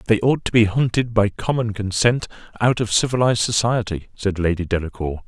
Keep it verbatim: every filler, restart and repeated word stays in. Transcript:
"They ought to be hunted by common consent out of civilized society," said Lady Delacour.